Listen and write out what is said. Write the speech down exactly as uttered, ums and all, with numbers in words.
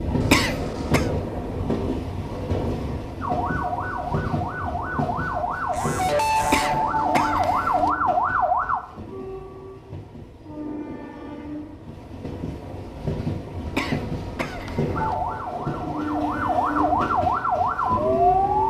(no speech)